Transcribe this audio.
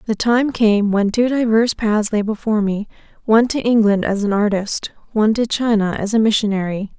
The time came when 2 diverse paths lay before me, one to England as an artist, one to China as a missionary.